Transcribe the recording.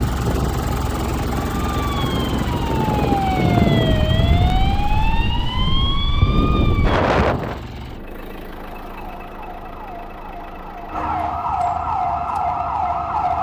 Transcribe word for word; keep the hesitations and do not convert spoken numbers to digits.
(no speech)